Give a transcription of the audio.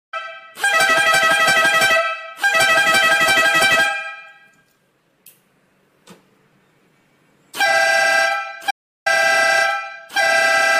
(no speech)